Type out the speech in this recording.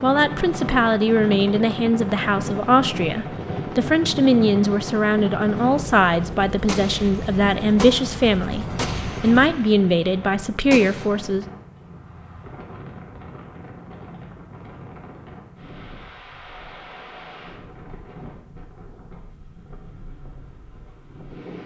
While that principality remained in the hands of the House of Austria, the French dominions were surrounded on all sides by the possessions of that ambitious family, and might be invaded by superior forces.